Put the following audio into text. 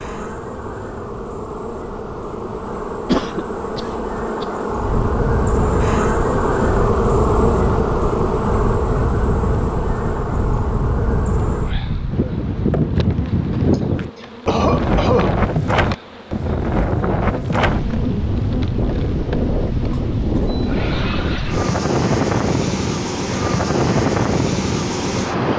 (no speech)